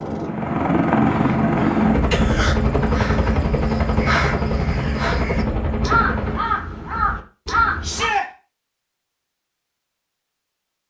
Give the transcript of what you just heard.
Shit!